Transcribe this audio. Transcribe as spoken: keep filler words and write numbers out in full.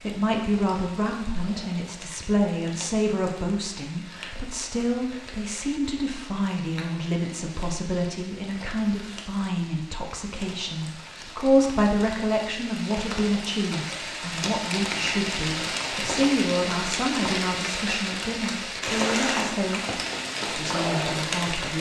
It might be rather rampant in its display and savour of boasting, but still they seem to defy the old limits of possibility in a kind of fine intoxication, caused by the recollection of what had been achieved and what yet should be. Celia and our son had in our discussion at dinner, they were not as though it was only in the heart of